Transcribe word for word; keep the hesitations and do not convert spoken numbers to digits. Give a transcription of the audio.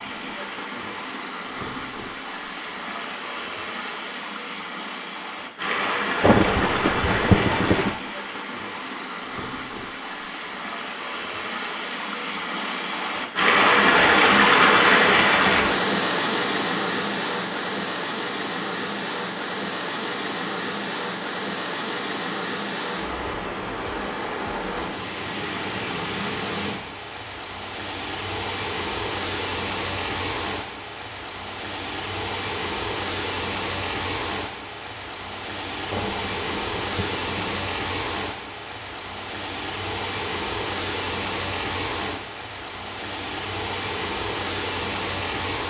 (no speech)